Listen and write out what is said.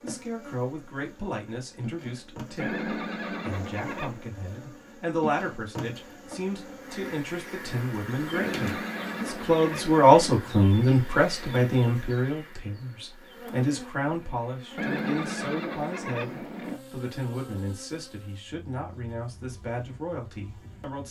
The Scarecrow with great politeness introduced Tim and Jack Pumpkinhead, and the latter personage seemed to interest the Tin Woodman greatly. His clothes were also cleaned and pressed by the imperial tailors, and his crown polished and again sewed upon his head, though the Tin Woodman insisted he should not renounce this badge of royalty. Emerald